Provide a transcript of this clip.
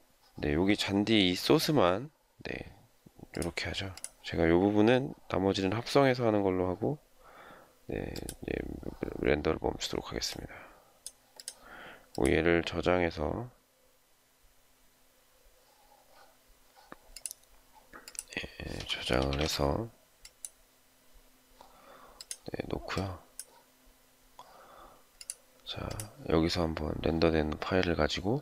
네, 여기 잔디 이 소스만 네, 이렇게 하죠. 제가 이 부분은 나머지는 합성해서 하는 걸로 하고 네, 이제 렌더를 멈추도록 하겠습니다. 얘를 저장해서 네, 저장을 해서 네, 놓고요. 자, 여기서 한번 렌더된 파일을 가지고